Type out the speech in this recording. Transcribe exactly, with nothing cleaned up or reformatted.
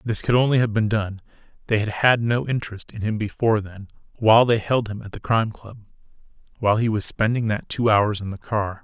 This could only have been done. They had had no interest in him before then, while they held him at the crime club. While he was spending that two hours in the car,